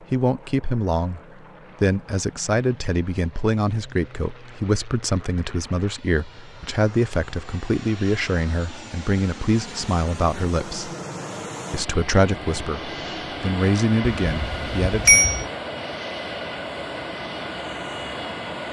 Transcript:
He won't keep him long." Then, as excited Teddy began pulling on his greatcoat, he whispered something into his mother's ear, which had the effect of completely reassuring her and bringing a pleased smile about her lips. It's to a tragic whisper. Then raising it again, he added,